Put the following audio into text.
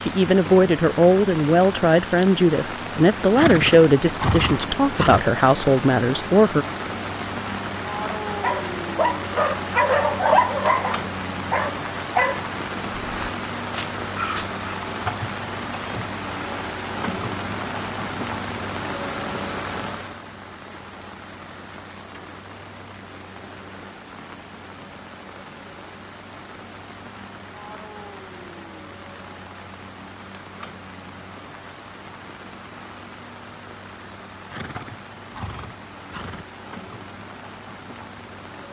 She even avoided her old and well-tried friend Judith, and if the latter showed a disposition to talk about her household matters or her